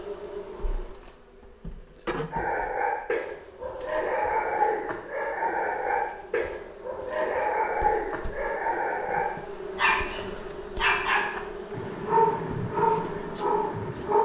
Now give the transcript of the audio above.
(no speech)